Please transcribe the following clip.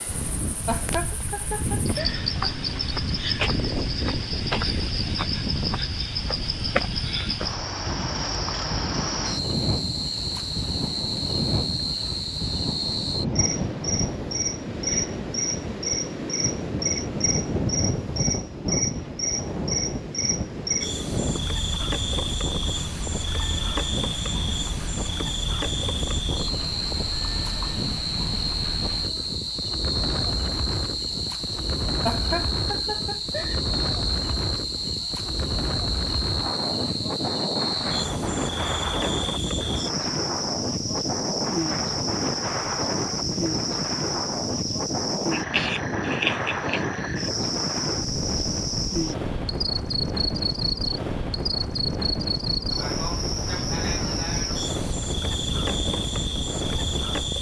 (no speech)